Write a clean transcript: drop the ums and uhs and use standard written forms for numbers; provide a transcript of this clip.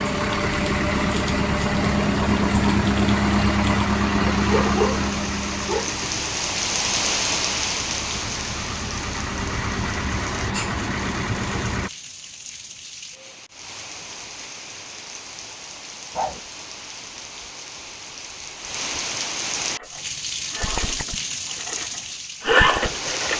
(no speech)